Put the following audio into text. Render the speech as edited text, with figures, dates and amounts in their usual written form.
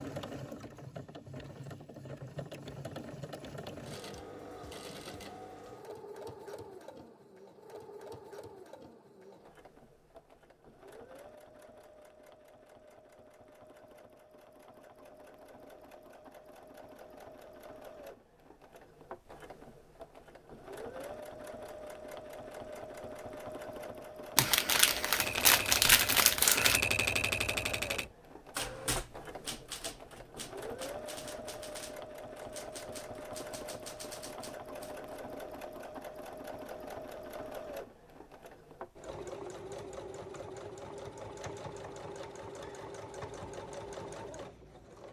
(no speech)